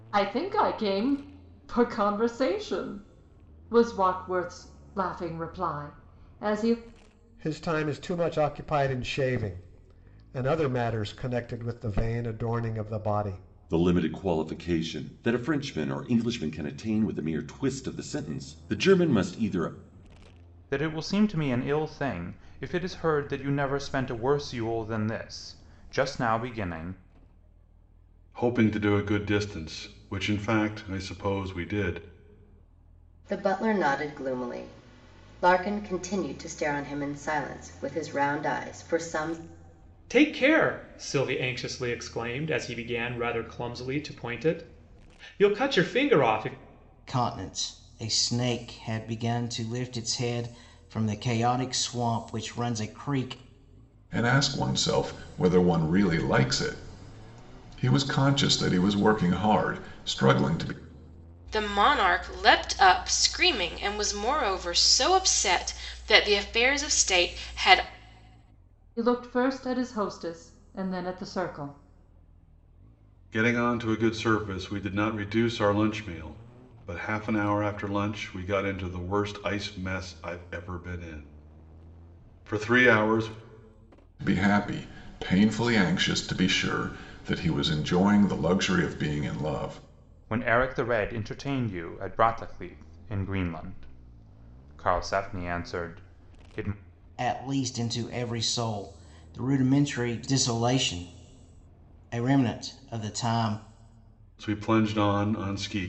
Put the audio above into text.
I think I came for conversation, was Warkworth's laughing reply, as he... His time is too much occupied in shaving, and other matters connected with the vain adorning of the body. The limited qualification that a Frenchman or Englishman can attain with a mere twist of the sentence. The German must either... That it will seem to me an ill thing, if it is heard that you never spent a worse Yule than this, just now beginning. Hoping to do a good distance, which in fact, I suppose we did. The butler nodded gloomily. Larkin continued to stare on him in silence, with his round eyes, for some... Take care, Sylvie anxiously exclaimed, as he began rather clumsily to point it. You'll cut your finger off if... Continence. A snake had begun to lift its head from the chaotic swamp which runs a creek. And ask oneself whether one really likes it. He was conscious that he was working hard, struggling to be... The monarch leapt up, screaming, and was moreover so upset that the affairs of state had... He looked first at his hostess, and then at the circle. Getting on to a good surface, we did not reduce our lunch meal, but half an hour after lunch, we got into the worst ice mess I've ever been in. For 3 hours... Be happy, painfully anxious to be sure that he was enjoying the luxury of being in love. When Eric the Red entertained you at Brattahlid in Greenland. Karlsefni answered, It... At least into every soul, the rudimentary desolation, a remnant of the time. So we plunged on ski